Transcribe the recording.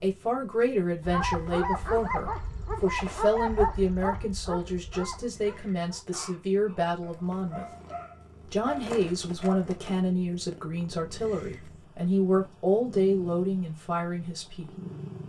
A far greater adventure lay before her, for she fell in with the American soldiers just as they commenced the severe Battle of Monmouth. John Hayes was one of the cannoneers of Greene's artillery, and he worked all day loading and firing his piece.